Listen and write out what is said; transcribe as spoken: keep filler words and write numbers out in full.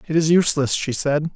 "It is useless," she said.